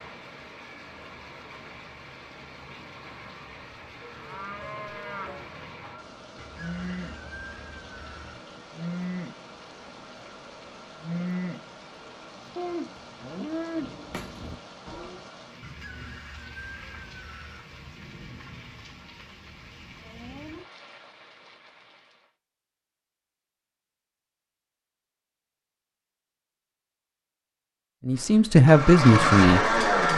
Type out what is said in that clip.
And he seems to have business for me.